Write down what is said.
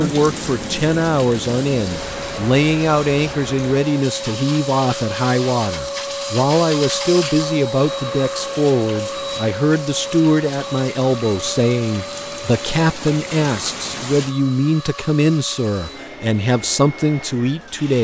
work for 10 hours on end, laying out anchors in readiness to heave off at high water. While I was still busy about the decks forward, I heard the steward at my elbow saying, "The captain asks whether you mean to come in, sir, and have something to eat today."